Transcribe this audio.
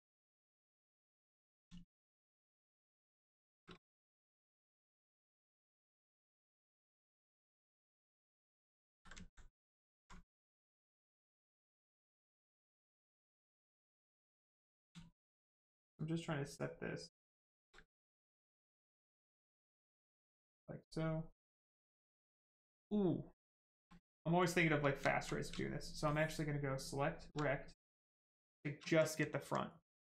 I'm just trying to set this like so. Ooh, I'm always thinking of like faster ways of doing this. So I'm actually going to go select rect to just get the front.